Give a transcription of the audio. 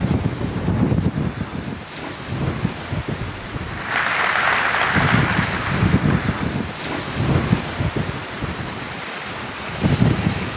(no speech)